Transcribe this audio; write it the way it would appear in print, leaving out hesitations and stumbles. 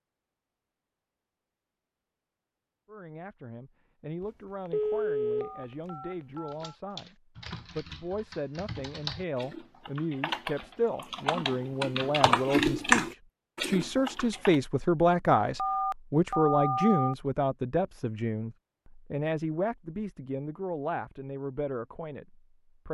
spurring after him, and he looked around inquiringly as young Dave drew alongside. But the boy said nothing, and Hale, amused, kept still, wondering when the lad would open speech. She searched his face with her black eyes, which were like June's without the depths of June, and as he whacked the beast again, the girl laughed, and they were better acquainted.